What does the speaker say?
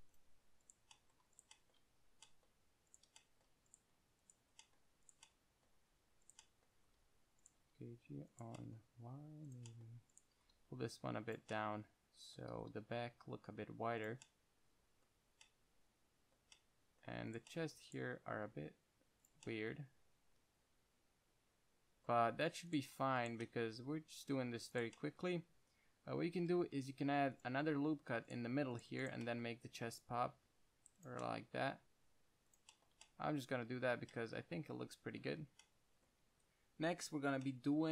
KG on Y, maybe pull this one a bit down so the back look a bit wider, and the chest here are a bit weird, but that should be fine because we're just doing this very quickly. What you can do is you can add another loop cut in the middle here and then make the chest pop, or like that. I'm just gonna do that because I think it looks pretty good. Next, we're gonna be doing